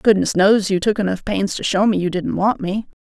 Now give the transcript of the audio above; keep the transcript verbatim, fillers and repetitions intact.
Goodness knows you took enough pains to show me you didn't want me.